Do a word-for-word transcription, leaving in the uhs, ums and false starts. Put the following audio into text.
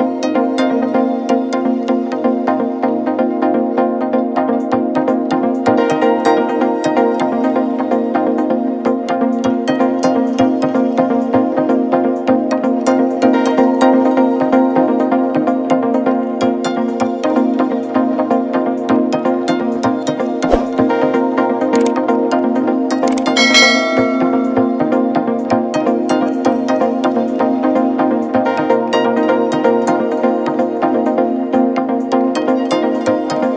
(no speech)